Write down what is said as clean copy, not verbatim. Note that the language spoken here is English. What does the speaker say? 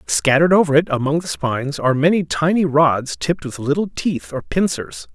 Scattered over it among the spines are many tiny rods tipped with little teeth or pincers.